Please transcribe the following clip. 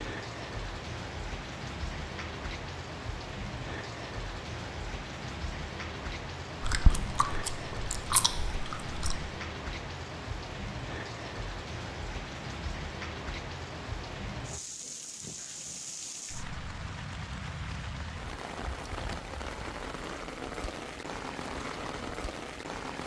(no speech)